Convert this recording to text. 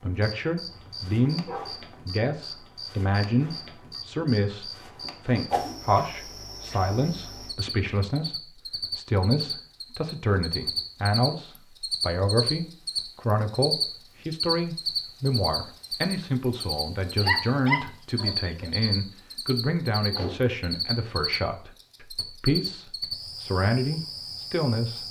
conjecture, deem, guess, imagine, surmise, think, hush, silence, speechlessness, stillness, taciturnity, annals, biography, chronicle, history, memoir. Any simple soul that just yearned to be taken in could bring down a concession at the first shot. Peace, serenity, stillness,